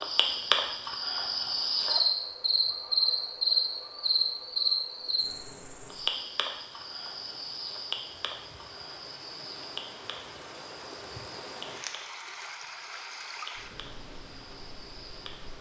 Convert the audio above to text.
(no speech)